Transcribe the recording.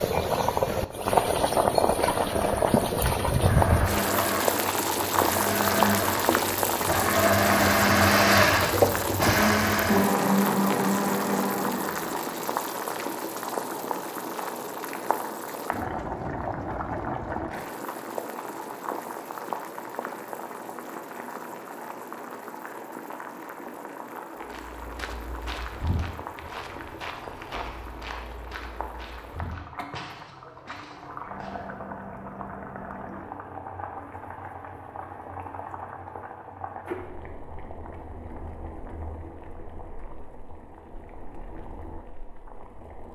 (no speech)